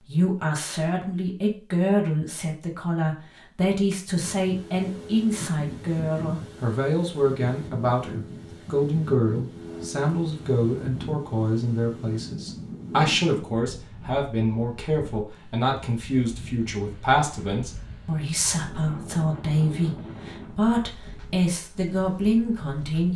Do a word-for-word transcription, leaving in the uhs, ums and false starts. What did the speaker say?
"You are certainly a girdle," said the collar. "That is to say, an inside girdle." Her veils were again about her, golden girdle, sandals of gold and turquoise in their places. I should, of course, have been more careful and not confused the future with past events. "For his supper," thought Davy. But as the goblin continued